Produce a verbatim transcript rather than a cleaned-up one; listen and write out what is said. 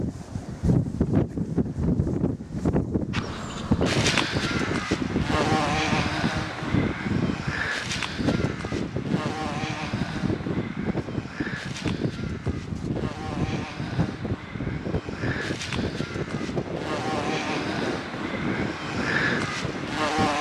(no speech)